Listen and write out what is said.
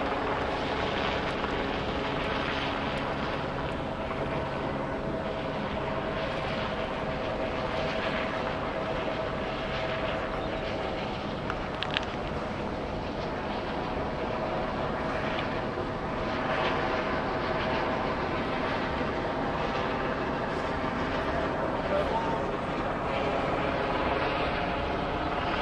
(no speech)